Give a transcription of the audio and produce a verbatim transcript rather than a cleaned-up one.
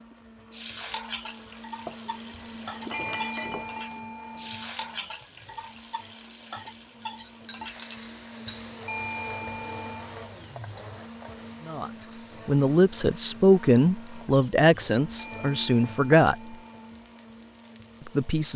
Not. When the lips have spoken, loved accents are soon forgot. The pieces